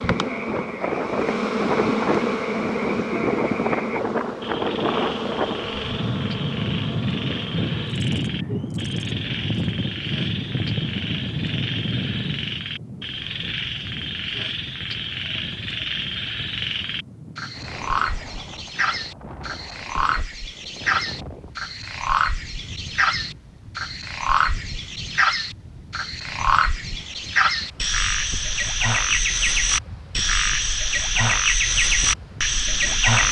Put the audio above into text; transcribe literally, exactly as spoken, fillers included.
(no speech)